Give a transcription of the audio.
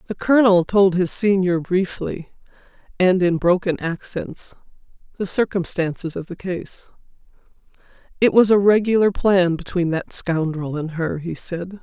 The colonel told his senior briefly, and in broken accents, the circumstances of the case. It was a regular plan between that scoundrel and her, he said.